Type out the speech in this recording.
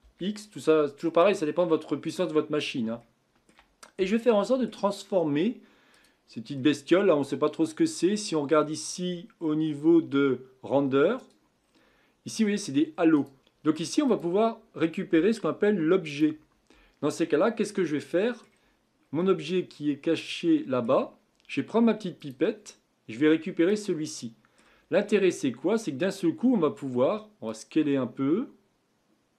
X, tout ça, toujours pareil, ça dépend de votre puissance de votre machine. Hein. Et je vais faire en sorte de transformer ces petites bestioles. Là, on ne sait pas trop ce que c'est. Si on regarde ici au niveau de render, ici, vous voyez, c'est des halos. Donc ici, on va pouvoir récupérer ce qu'on appelle l'objet. Dans ces cas-là, qu'est-ce que je vais faire? Mon objet qui est caché là-bas, je vais prendre ma petite pipette, et je vais récupérer celui-ci. L'intérêt, c'est quoi? C'est que d'un seul coup, on va scaler un peu.